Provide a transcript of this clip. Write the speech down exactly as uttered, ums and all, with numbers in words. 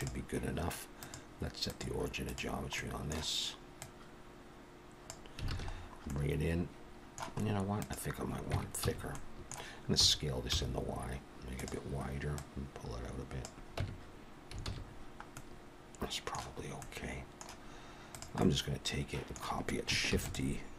should be good enough. Let's set the origin of geometry on this. Bring it in. And you know what? I think I might want it thicker. I'm going to scale this in the Y. Make it a bit wider and pull it out a bit. That's probably okay. I'm just going to take it and copy it, Shift D,